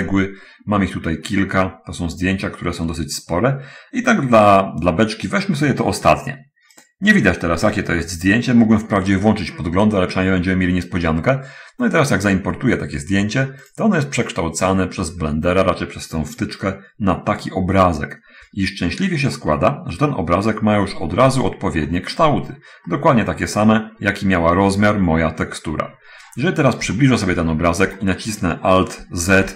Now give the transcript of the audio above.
cegły. Mam ich tutaj kilka. To są zdjęcia, które są dosyć spore. I tak dla beczki weźmy sobie to ostatnie. Nie widać teraz, jakie to jest zdjęcie. Mógłbym wprawdzie włączyć podgląd, ale przynajmniej będziemy mieli niespodziankę. No i teraz jak zaimportuję takie zdjęcie, to ono jest przekształcane przez Blendera, raczej przez tą wtyczkę, na taki obrazek. I szczęśliwie się składa, że ten obrazek ma już od razu odpowiednie kształty. Dokładnie takie same, jaki miała rozmiar moja tekstura. Jeżeli teraz przybliżę sobie ten obrazek i nacisnę Alt Z,